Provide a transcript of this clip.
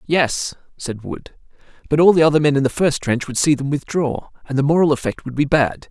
"Yes," said Wood, "but all the other men in the first trench would see them withdraw, and the moral effect would be bad.